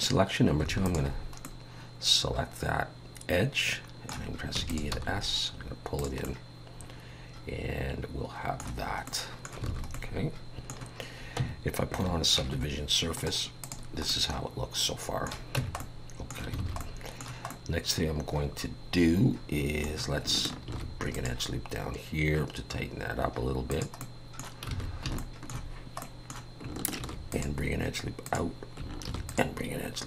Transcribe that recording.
selection. Number 2, I'm going to select that edge, and I'm going to press E and S. I'm going to pull it in, and we'll have that. Okay. If I put on a subdivision surface, this is how it looks so far. Okay. Next thing I'm going to do is let's bring an edge loop down here to tighten that up a little bit, and bring an edge loop out, and bring an edge